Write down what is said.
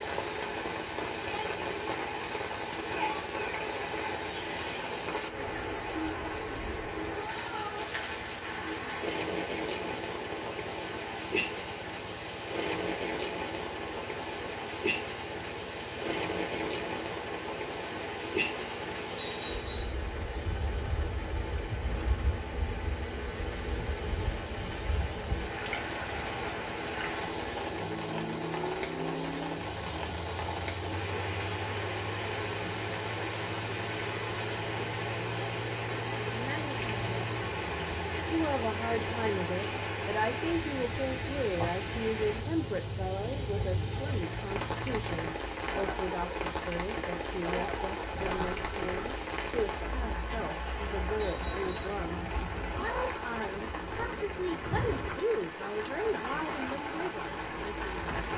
You have a hard time of it, but I think you will pull through, as he is a temperate fellow with a splendid constitution, spoke the doctor Sturgis as he left us for the next room, to his past health, with a billet in his lungs. "My eye is perfectly cut in two by a very wide and limp river," answered the doctor.